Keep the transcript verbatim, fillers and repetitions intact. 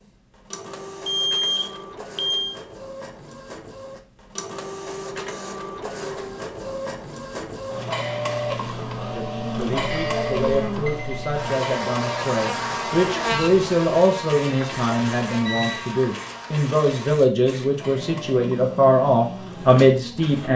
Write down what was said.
To this week, the way approved to such as Abrahamic trade, which Jerusalem also in his time had been wont to do, in those villages which were situated afar off, amid steep